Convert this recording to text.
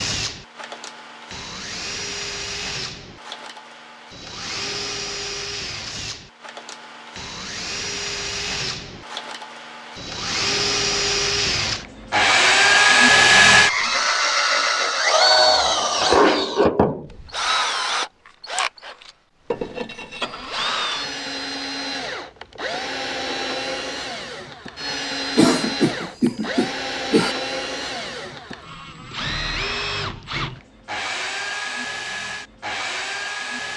(no speech)